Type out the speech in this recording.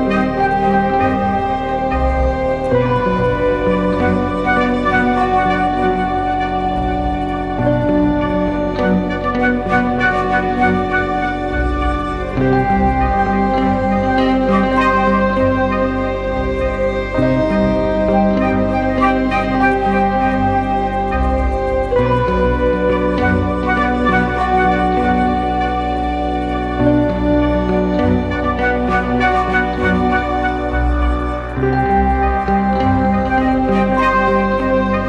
(no speech)